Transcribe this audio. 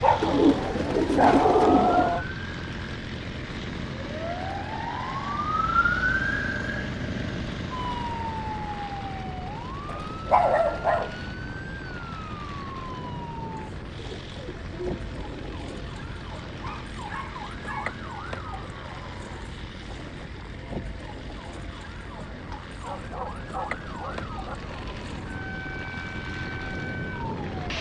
(no speech)